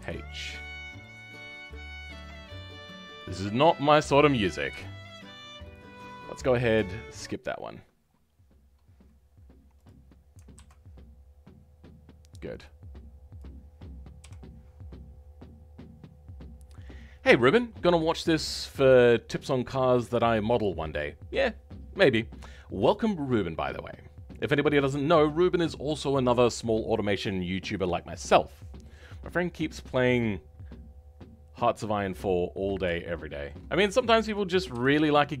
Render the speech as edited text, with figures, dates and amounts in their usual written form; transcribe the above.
H. This is not my sort of music. Let's go ahead, skip that one. Good. Hey Ruben, gonna watch this for tips on cars that I model one day. Yeah, maybe. Welcome Ruben, by the way. If anybody doesn't know, Ruben is also another small automation YouTuber like myself. My friend keeps playing Hearts of Iron 4 all day, every day. I mean, sometimes people just really like a